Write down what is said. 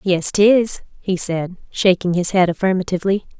"Yes, 'tis," he said, shaking his head affirmatively.